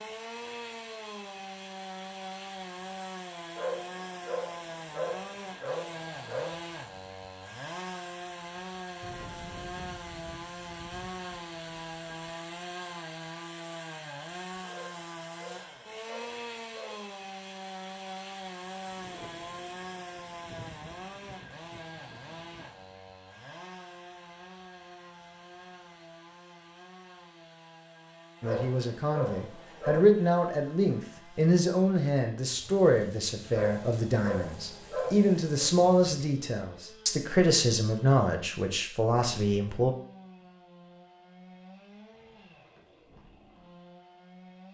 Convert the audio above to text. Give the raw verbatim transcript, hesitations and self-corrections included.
that he was a convict, had written out at length in his own hand the story of this affair of the diamonds, even to the smallest details. It's the criticism of knowledge which philosophy employs.